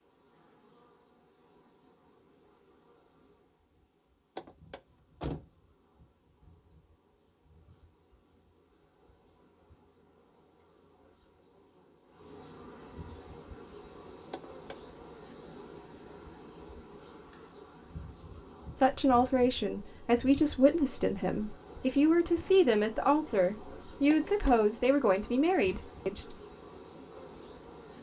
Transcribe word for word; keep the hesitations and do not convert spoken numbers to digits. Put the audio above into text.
Such an alteration as we just witnessed in him, if you were to see them at the altar, you would suppose they were going to be married.